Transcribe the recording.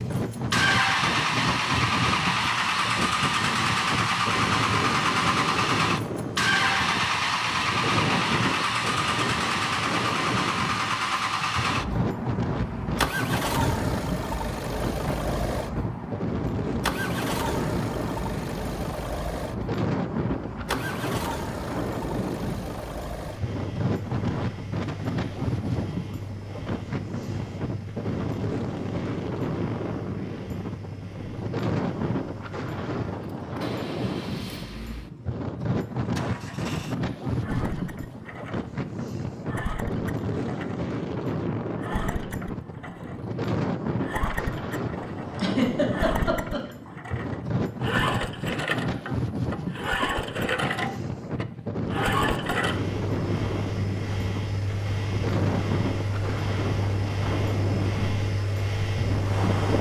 (no speech)